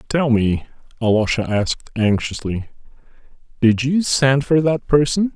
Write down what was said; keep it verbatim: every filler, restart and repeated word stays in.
Tell me, Alyosha asked anxiously, did you send for that person?